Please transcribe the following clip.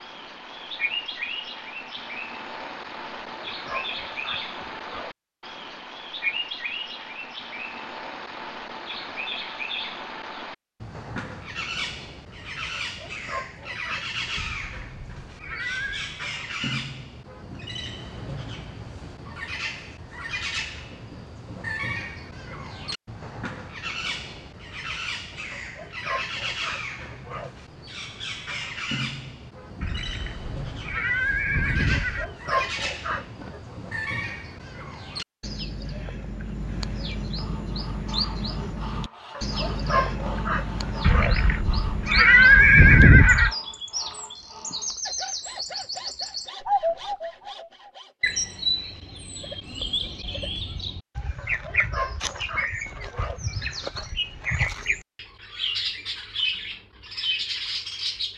(no speech)